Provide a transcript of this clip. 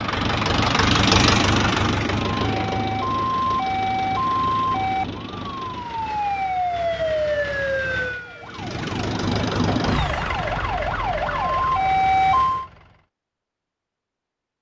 (no speech)